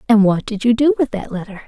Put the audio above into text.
And what did you do with that letter?